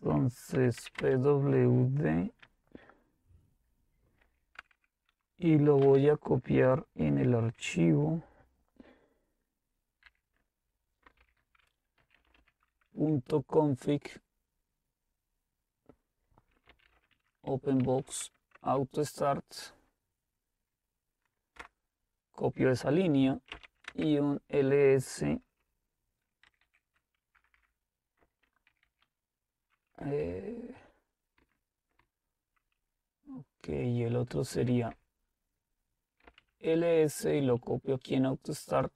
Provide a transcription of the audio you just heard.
Entonces PWD y lo voy a copiar en el archivo .config openbox autostart, copio esa línea y un ls ok, y el otro sería ls y lo copio aquí en autostart